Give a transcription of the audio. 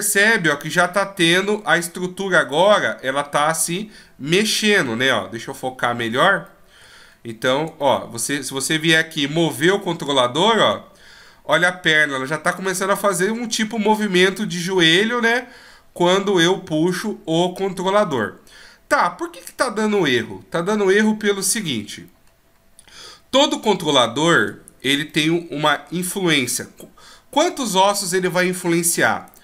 Percebe, ó, que já tá tendo a estrutura agora, ela tá se mexendo, né, ó. Deixa eu focar melhor. Então, ó, se você vier aqui mover o controlador, ó, olha a perna, ela já tá começando a fazer um tipo de movimento de joelho, né, quando eu puxo o controlador. Tá, por que tá dando erro? Tá dando erro pelo seguinte. Todo controlador, ele tem uma influência. Quantos ossos ele vai influenciar?